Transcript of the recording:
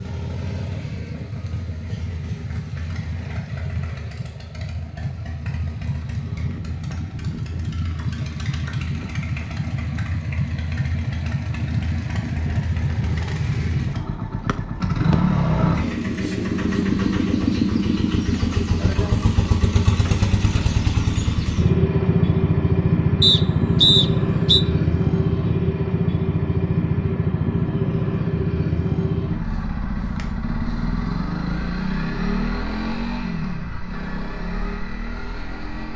(no speech)